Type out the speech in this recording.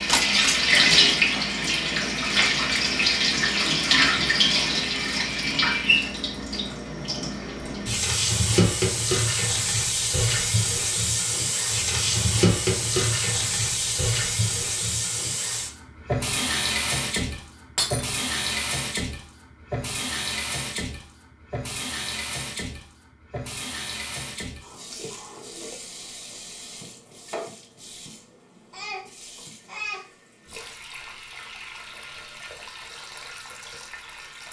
(no speech)